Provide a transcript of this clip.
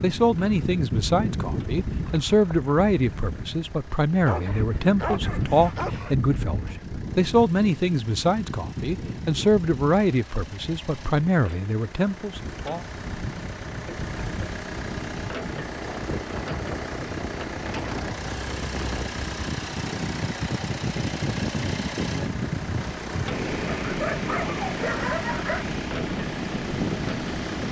They sold many things besides coffee, and served a variety of purposes, but primarily they were temples of talk and good fellowship. They sold many things besides coffee, and served a variety of purposes, but primarily they were temples of talk.